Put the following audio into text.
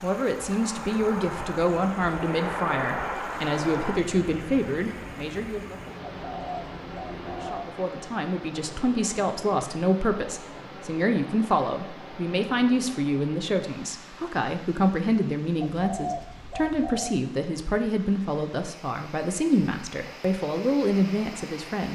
However, it seems to be your gift to go unharmed amid fire, and as you have hitherto been favored, Major, you have shot before the time would be just 20 scalps lost to no purpose. Singer, you can follow. We may find use for you in the shootings. Hawkeye, who comprehended their meaning glances, turned and perceived that his party had been followed thus far by the singing master, rifle a little in advance of his friend.